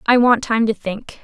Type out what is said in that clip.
I want time to think.